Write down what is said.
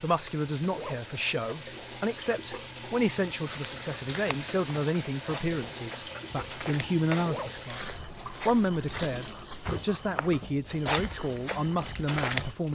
The muscular does not care for show, and except when essential to the success of his aim, seldom does anything for appearances. Back in human analysis class, one member declared that just that week he had seen a very tall, unmuscular man perform